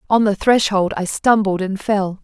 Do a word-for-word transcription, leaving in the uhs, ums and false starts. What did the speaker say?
On the threshold I stumbled and fell.